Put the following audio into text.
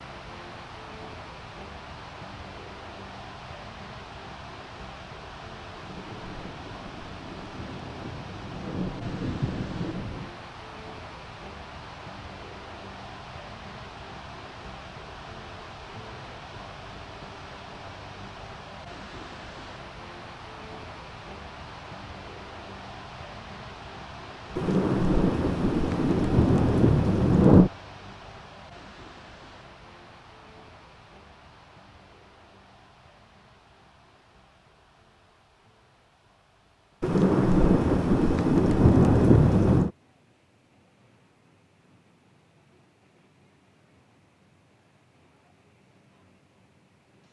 (no speech)